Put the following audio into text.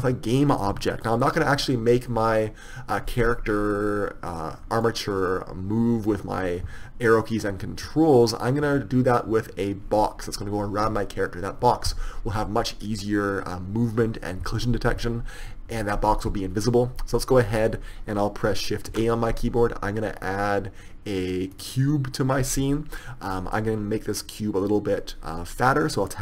a game object. Now I'm not going to actually make my character armature move with my arrow keys and controls. I'm going to do that with a box that's going to go around my character. That box will have much easier movement and collision detection, and that box will be invisible. So let's go ahead and I'll press Shift A on my keyboard. I'm going to add a cube to my scene. I'm going to make this cube a little bit fatter, so I'll